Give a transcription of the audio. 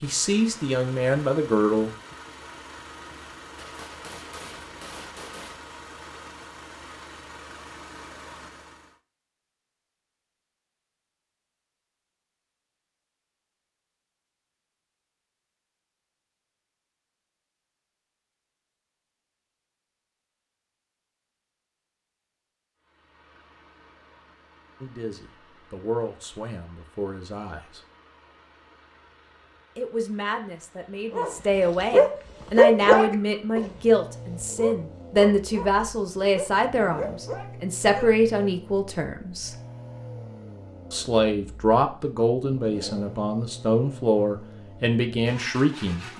He seized the young man by the girdle. Dizzy. The world swam before his eyes. It was madness that made me stay away, and I now admit my guilt and sin. Then the two vassals lay aside their arms and separate on equal terms. The slave dropped the golden basin upon the stone floor and began shrieking